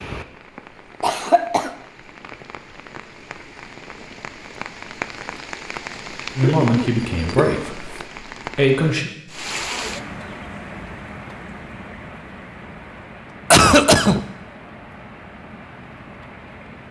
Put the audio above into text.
In the moment he became brave.